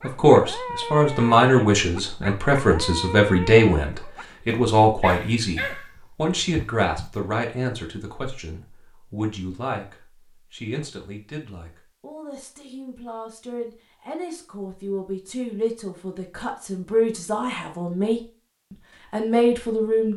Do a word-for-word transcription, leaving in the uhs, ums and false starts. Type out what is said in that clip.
Of course, as far as the minor wishes and preferences of every day went, it was all quite easy. Once she had grasped the right answer to the question, would you like, she instantly did like. All the steam plaster and Enniscorthy will be too little for the cuts and bruises I have on me, and made for the room